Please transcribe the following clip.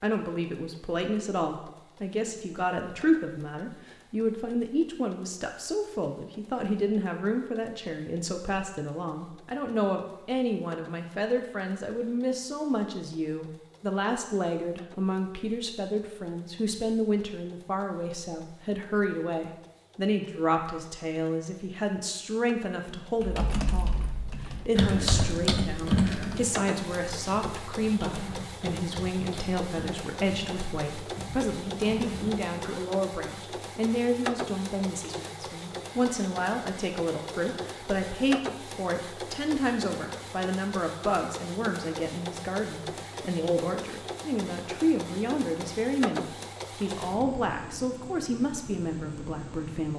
I don't believe it was politeness at all. I guess if you got at the truth of the matter, you would find that each one was stuffed so full that he thought he didn't have room for that cherry, and so passed it along. I don't know of any one of my feathered friends I would miss so much as you. The last laggard among Peter's feathered friends, who spend the winter in the faraway south, had hurried away. Then he dropped his tail as if he hadn't strength enough to hold it up at all. It hung straight down. His sides were a soft cream butter, and his wing and tail feathers were edged with white. Presently, Dandy flew down to a lower branch, and there he was joined by Mrs. Waxwing. Once in a while, I'd take a little fruit, but I paid for it 10 times over by the number of bugs and worms I get in this garden and the old orchard, sitting in that tree over yonder this very minute. He's all black, so of course he must be a member of the blackbird family.